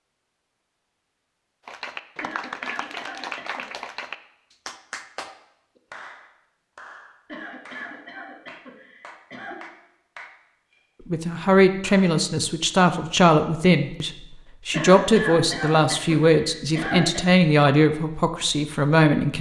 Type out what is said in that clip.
With a hurried tremulousness which startled Charlotte within, she dropped her voice at the last few words, as if entertaining the idea of hypocrisy for a moment in